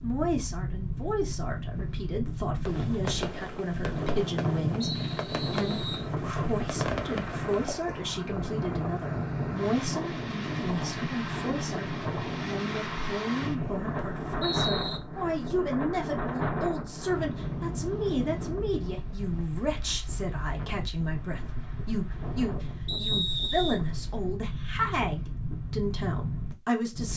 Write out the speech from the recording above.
Voice art and voice art, I repeated thoughtfully as she cut one of her pigeon wings. And Croissart and Froissart as she completed another. Moissart and Foissart and Froissart and Napoleon Bonaparte Froissart. Why, you ineffable old servant, that's me, you wretch, said I, catching my breath. You villainous old hag in town. I was to